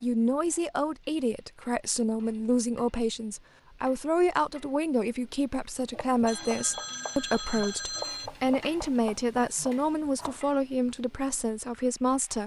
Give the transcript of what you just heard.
"You noisy old idiot," cried Sir Norman, losing all patience. "I will throw you out of the window if you keep up such a clamor as this." George approached, and intimated that Sir Norman was to follow him to the presence of his master.